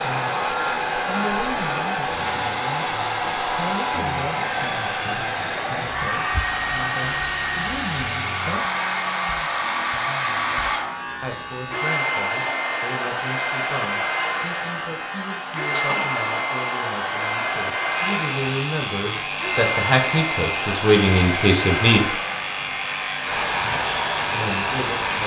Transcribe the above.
On the one hand, it's exciting. I really love the characters, the stakes, and the dreamy stuff. As for the franchise, there is what makes me come. It is a pure documentary piece. You really remember that the Hackney coach was waiting in case of need. And it